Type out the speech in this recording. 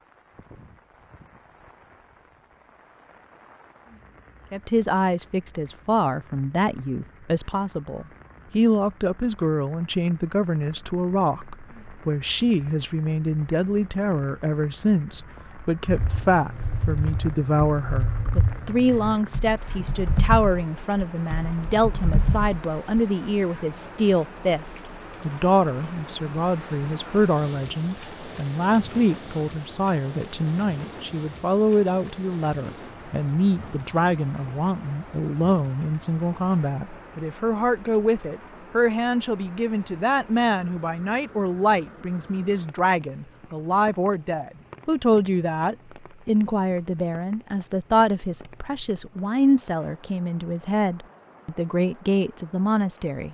kept his eyes fixed as far from that youth as possible. He locked up his girl and chained the governess to a rock, where she has remained in deadly terror ever since, but kept fat for me to devour her. With 3 long steps he stood towering in front of the man and dealt him a side blow under the ear with his steel fist. The daughter of Sir Godfrey has heard our legend, and last week told her sire that tonight she would follow it out to the letter, and meet the Dragon of Wantley alone in single combat. But if her heart go with it, her hand shall be given to that man who by night or light brings me this dragon, alive or dead." "Who told you that?" inquired the Baron, as the thought of his precious wine cellar came into his head, at the great gates of the monastery.